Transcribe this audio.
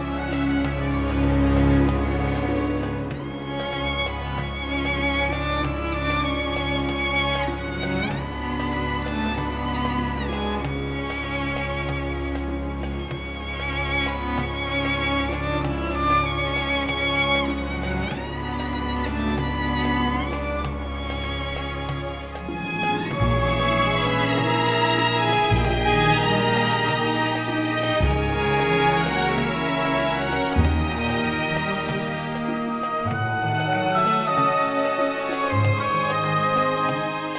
(no speech)